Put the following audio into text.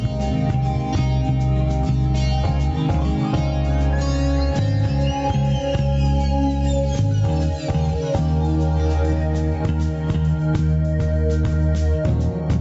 (no speech)